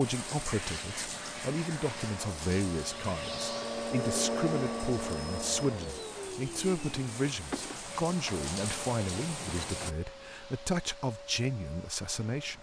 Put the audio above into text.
forging opera tickets, or even documents of various kinds, indiscriminate pilfering and swindling, interpreting visions, conjuring, and finally, it is declared, a touch of genuine assassination.